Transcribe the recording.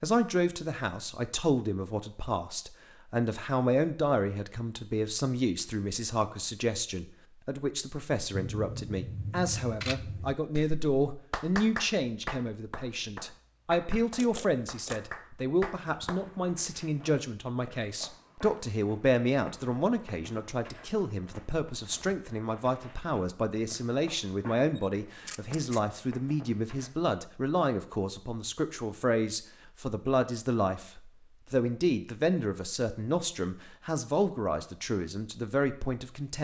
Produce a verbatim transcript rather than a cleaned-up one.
As I drove to the house I told him of what had passed, and of how my own diary had come to be of some use through Missus Harker's suggestion, at which the Professor interrupted me. As, however, I got near the door, a new change came over the patient. "I appeal to your friends," he said. "They will perhaps not mind sitting in judgment on my case. The doctor here will bear me out that on one occasion I tried to kill him for the purpose of strengthening my vital powers by the assimilation with my own body of his life through the medium of his blood, relying of course upon the scriptural phrase, 'For the blood is the life,' though indeed the vendor of a certain nostrum has vulgarized the truism to the very point of contempt.